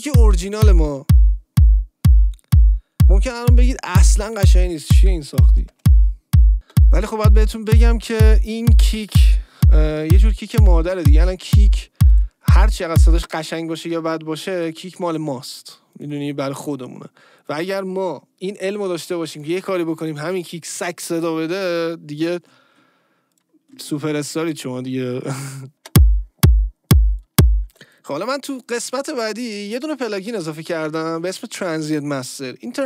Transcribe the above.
که اورجینال ما ممکن الان بگید اصلا قشنگ نیست، چیه این ساختی؟ ولی خب باید بهتون بگم که این کیک یه جور کیک مادره دیگه. الان کیک هر چقدر صداش قشنگ باشه یا بد باشه، کیک مال ماست، میدونی، برای خودمونه. و اگر ما این علمو داشته باشیم که یه کاری بکنیم همین کیک سگ صدا بده، دیگه سوپر استارید شما دیگه. حالا من تو قسمت بعدی یه دونه پلاگین اضافه کردم به اسم ترانزیت مستر. این